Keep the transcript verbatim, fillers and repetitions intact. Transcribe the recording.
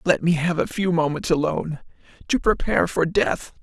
Let me have a few moments alone, to prepare for death.